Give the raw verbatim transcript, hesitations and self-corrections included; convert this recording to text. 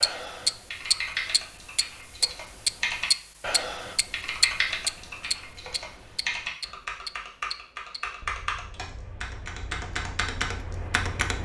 (no speech)